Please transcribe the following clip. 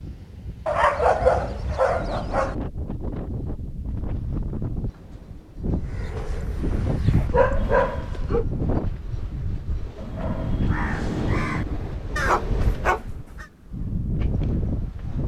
(no speech)